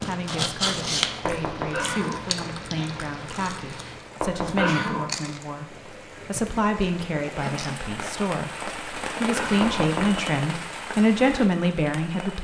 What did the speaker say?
having discarded his gray suit for one of plain brown khaki, such as many of the workmen wore, a supply being carried by the company's store. He was clean-shaven and trimmed, and a gentlemanly bearing had replaced